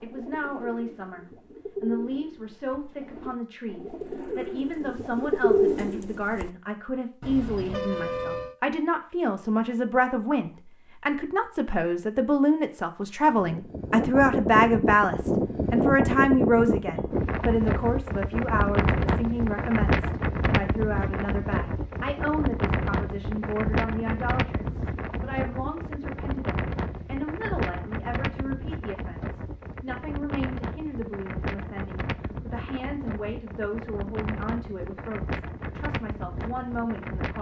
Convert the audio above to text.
It was now early summer, and the leaves were so thick upon the trees that even though someone else had entered the garden I could have easily hidden myself. I did not feel so much as a breath of wind, and could not suppose that the balloon itself was travelling. I threw out a bag of ballast, and for a time we rose again, but in the course of a few hours the sinking recommenced, and I threw out another bag. I own that this proposition bordered on the idolatrous, but I have long since repented of it, and am little likely ever to repeat the offence. Nothing remained to hinder the balloon from ascending, but the hands and weight of those who were holding on to it with ropes. I trust myself one moment in the car.